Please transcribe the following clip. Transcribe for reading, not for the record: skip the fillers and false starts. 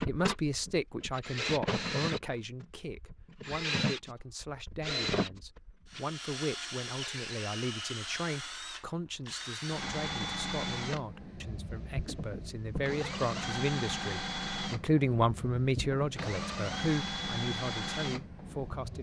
It must be a stick which I can drop, or on occasion kick, one with which I can slash dandelions, one for which, when ultimately I leave it in a train, conscience does not drag me to Scotland Yard. From experts in the various branches of industry, including one from a meteorological expert who, I need hardly tell you, forecasted